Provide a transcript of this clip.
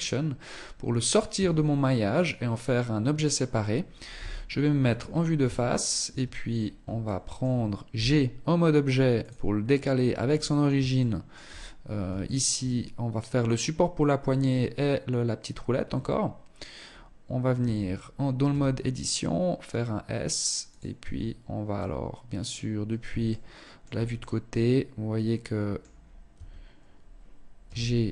pour le sortir de mon maillage et en faire un objet séparé. Je vais me mettre en vue de face et puis on va prendre G en mode objet pour le décaler avec son origine. Ici, on va faire le support pour la poignée et la petite roulette encore. On va venir dans le mode édition, faire un S et puis on va alors bien sûr depuis la vue de côté, vous voyez que j'ai